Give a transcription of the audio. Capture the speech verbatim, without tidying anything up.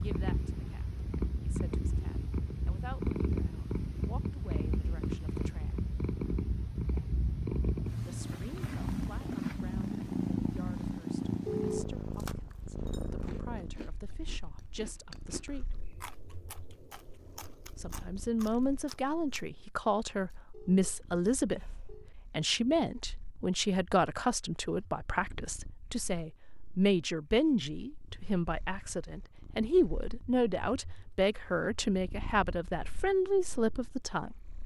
Give that to the cat, he said to his cat, and without looking around, walked away in the direction of the tram. The screen fell flat on the ground in the yard of Hurst, where Mister Hawkins, the proprietor of the fish shop just up the street. Sometimes in moments of gallantry he called her Miss Elizabeth, and she meant, when she had got accustomed to it by practice, to say Major Benjy to him by accident, and he would, no doubt, beg her to make a habit of that friendly slip of the tongue.